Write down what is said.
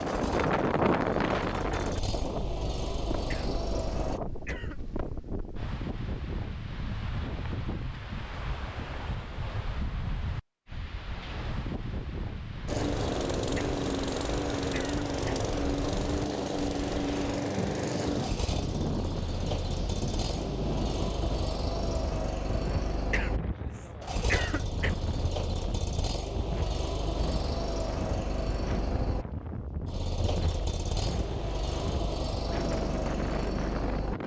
(no speech)